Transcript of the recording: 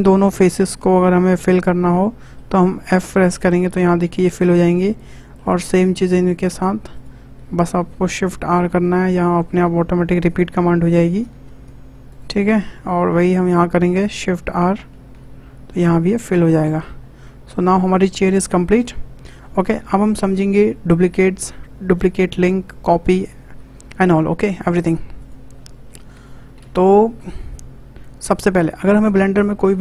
दोनों फेसेस को अगर हमें फिल करना हो तो हम F प्रेस करेंगे तो यहाँ देखिए ये फिल हो जाएंगे। और सेम चीज़ इनके साथ बस आपको शिफ्ट R करना है, यहाँ अपने आप ऑटोमेटिक रिपीट कमांड हो जाएगी, ठीक है। और वही हम यहाँ करेंगे शिफ्ट R तो यहाँ भी ये फिल हो जाएगा। सो नाउ हमारी चेयर इज़ कंप्लीट। ओके, अब हम समझेंगे duplicate link, copy and all, okay, everything. तो सबसे पहले अगर हमें ब्लेंडर में कोई